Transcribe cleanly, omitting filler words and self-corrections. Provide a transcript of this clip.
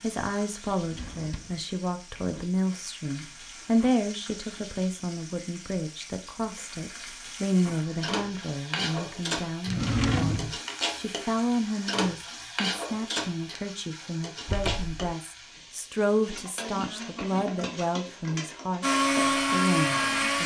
His eyes followed her as she walked toward the maelstrom, and there she took her place on the wooden bridge that crossed it, leaning over the handrail and looking down into the water. She fell on her knees and, snatching a kerchief from her throat and breast, strove to staunch the blood that welled from his heart. Alone,